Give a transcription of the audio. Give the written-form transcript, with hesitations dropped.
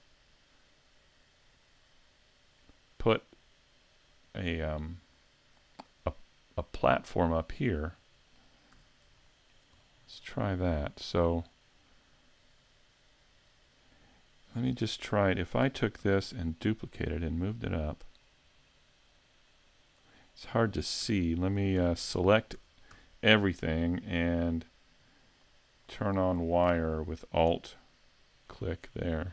put a platform up here. Let's try that. So let me just try it. If I took this and duplicated and moved it up, it's hard to see. Let me select everything and turn on wire with Alt click there.